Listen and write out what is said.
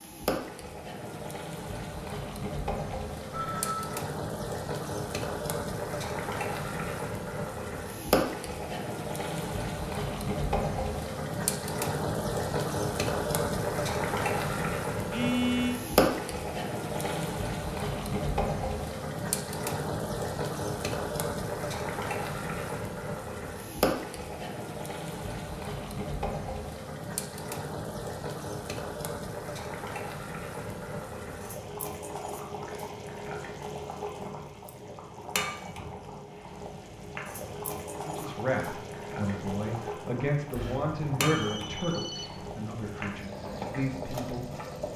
Wrath, young boy, against the wanton murder of turtles and other creatures. These people